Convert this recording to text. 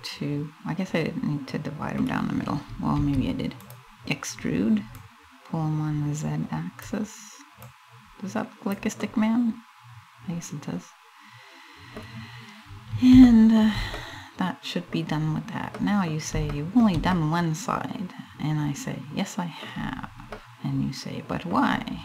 to, I guess I didn't need to divide them down the middle. Well, maybe I did. Extrude. Pull them on the Z axis. Does that look like a stick man? I guess it does. And that should be done with that. Now you say you've only done one side. And I say, yes I have. And you say, but why?